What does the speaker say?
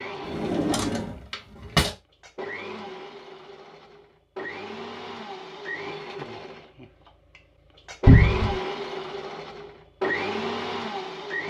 (no speech)